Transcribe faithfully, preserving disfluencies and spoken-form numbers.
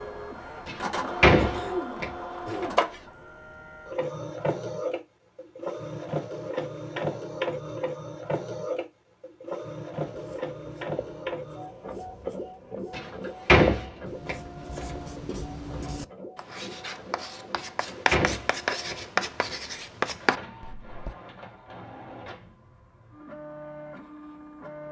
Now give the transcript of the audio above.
(no speech)